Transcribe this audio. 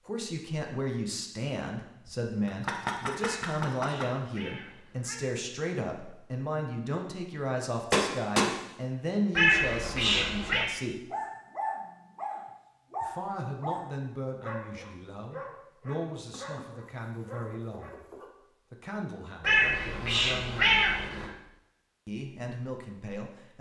"Of course you can't where you stand," said the man, "but just come and lie down here and stare straight up, and mind you don't take your eyes off the sky, and then you shall see what you shall see." The fire had not then burnt unusually low, nor was the snuff of the candle very long. The candle, however, was key and milking pail,